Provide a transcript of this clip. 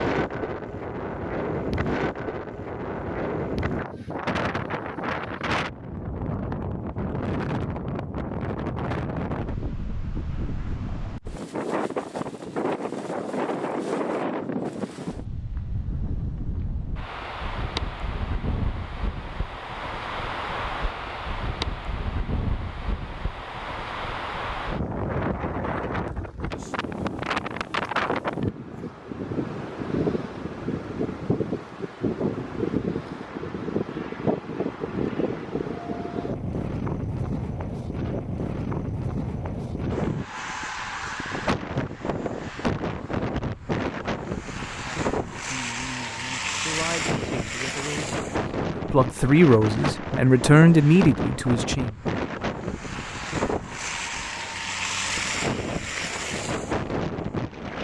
Plucked 3 roses, and returned immediately to his chamber.